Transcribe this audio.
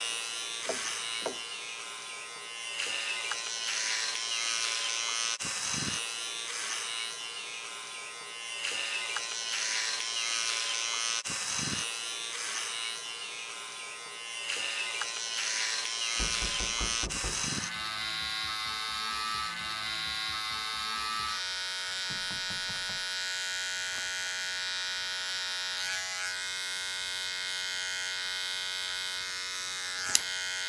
(no speech)